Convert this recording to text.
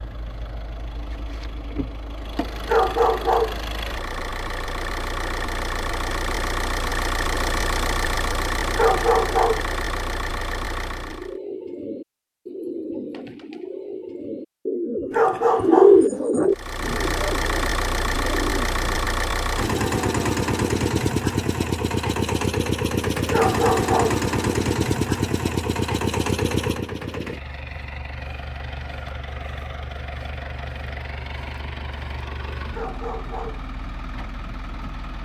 (no speech)